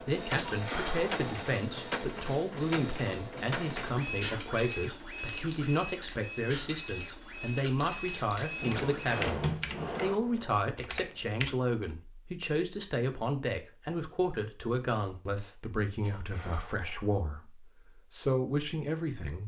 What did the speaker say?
Their captain prepared for defence, but told William Penn and his company of Quakers that he did not expect their assistance, and they must retire into the cabin. They all retired except James Logan, who chose to stay upon deck, and was quartered to a gun, lest the breaking out of a fresh war. So, wishing everything